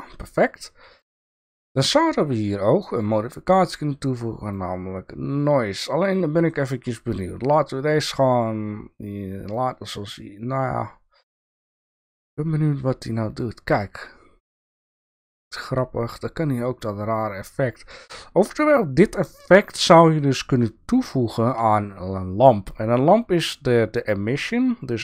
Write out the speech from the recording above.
Perfect. Dan zouden we hier ook een modificatie kunnen toevoegen, namelijk noise. Alleen dan ben ik eventjes benieuwd. Laten we deze gewoon laten zoals hij. Nou ja, ik ben benieuwd wat hij nou doet. Kijk, het is grappig. Dan kan hij ook dat rare effect. Oftewel, dit effect zou je dus kunnen toevoegen aan een lamp. En een lamp is de emission, dus